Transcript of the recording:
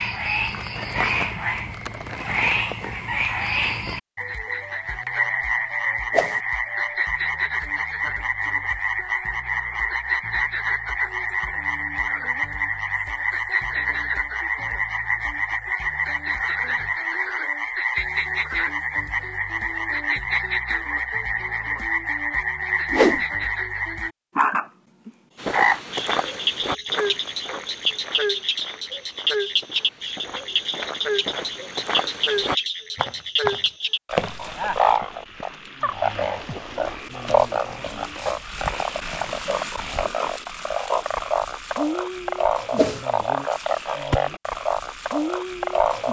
(no speech)